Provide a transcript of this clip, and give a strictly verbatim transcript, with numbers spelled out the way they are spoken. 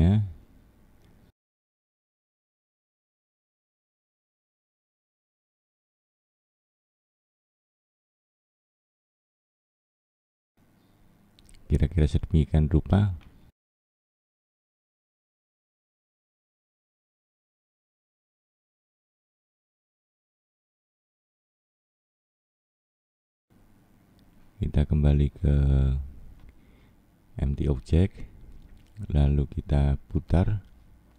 Kira-kira sedemikian rupa. Kita kembali ke empty object, lalu kita putar